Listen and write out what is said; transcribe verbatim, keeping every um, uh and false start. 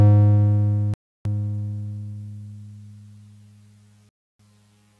(no speech)